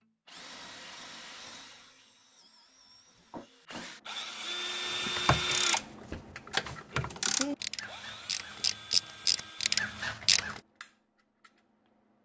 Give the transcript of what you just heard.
(no speech)